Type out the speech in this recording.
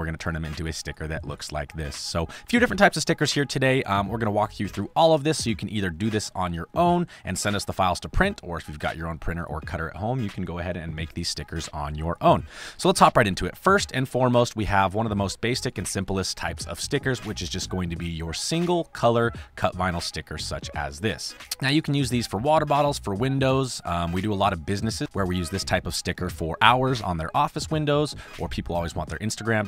We're going to turn them into a sticker that looks like this. So a few different types of stickers here today. We're going to walk you through all of this so you can either do this on your own and send us the files to print, or if you've got your own printer or cutter at home, you can go ahead and make these stickers on your own. So let's hop right into it. First and foremost, we have one of the most basic and simplest types of stickers, which is just going to be your single color cut vinyl sticker such as this. Now you can use these for water bottles, for windows. We do a lot of businesses where we use this type of sticker for hours on their office windows, or people always want their Instagram